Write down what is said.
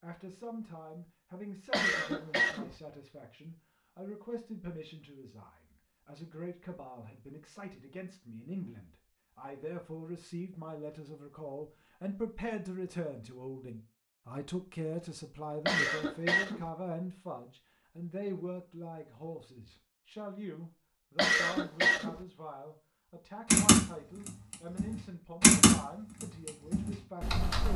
After some time, having settled the government to my satisfaction, I requested permission to resign, as a great cabal had been excited against me in England. I therefore received my letters of recall, and prepared to return to Olding. I took care to supply them with their favourite cover and fudge, and they worked like horses. Shall you, thus armed with covers vile, attack my title, eminence and pomp of time, pity of which was fashioned